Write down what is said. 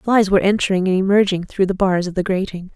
Flies were entering and emerging through the bars of the grating.